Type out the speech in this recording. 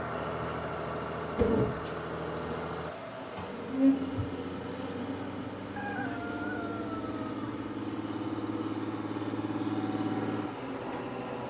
(no speech)